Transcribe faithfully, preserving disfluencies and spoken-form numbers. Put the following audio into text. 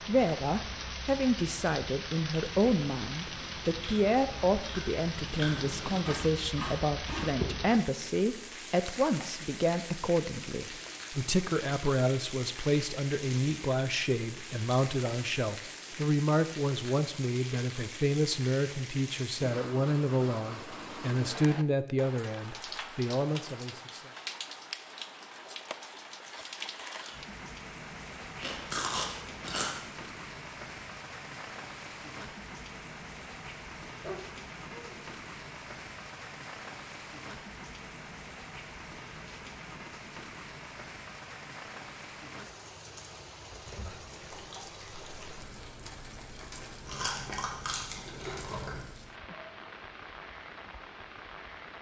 Vera, having decided in her own mind that Pierre ought to be entertained with conversation about the French embassy, at once began accordingly. The ticker apparatus was placed under a neat glass shade and mounted on a shelf. The remark was once made that if a famous American teacher sat at one end of a log and a student at the other end, the elements of a success.